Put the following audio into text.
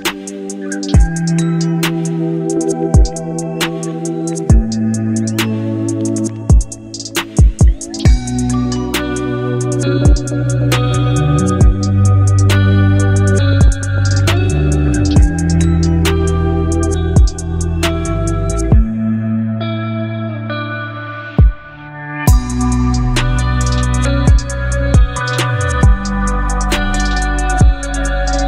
(no speech)